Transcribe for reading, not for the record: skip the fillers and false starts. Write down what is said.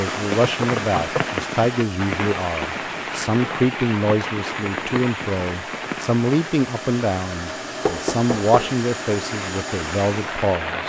will rush from the back, as tigers usually are, some creeping noiselessly to and fro, some leaping up and down, and some washing their faces with their velvet paws.